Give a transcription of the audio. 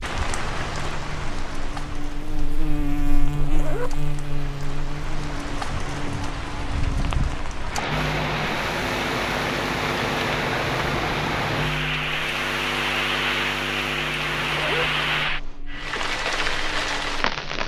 (no speech)